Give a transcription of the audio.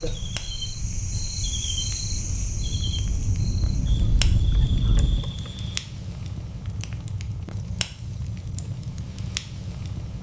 (no speech)